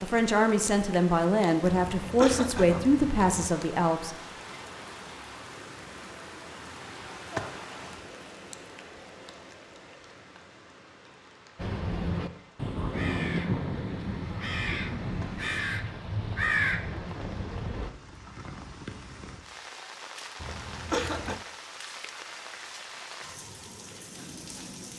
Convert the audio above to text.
The French army sent to them by land would have to force its way through the passes of the Alps.